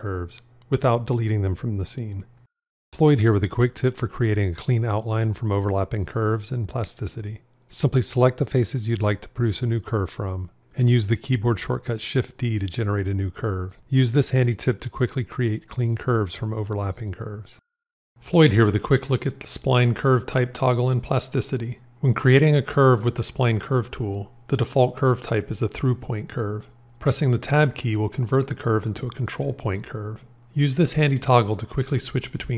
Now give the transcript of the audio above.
curves without deleting them from the scene. Floyd here with a quick tip for creating a clean outline from overlapping curves and plasticity. Simply select the faces you'd like to produce a new curve from, and use the keyboard shortcut Shift-D to generate a new curve. Use this handy tip to quickly create clean curves from overlapping curves. Floyd here with a quick look at the spline curve type toggle and plasticity. When creating a curve with the spline curve tool, the default curve type is a through point curve. Pressing the Tab key will convert the curve into a control point curve. Use this handy toggle to quickly switch between